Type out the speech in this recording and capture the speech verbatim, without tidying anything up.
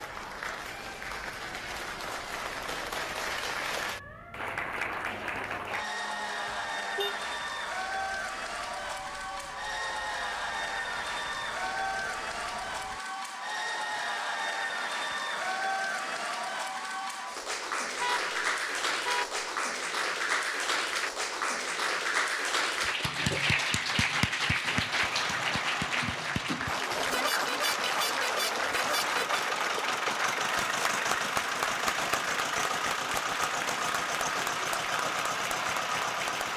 (no speech)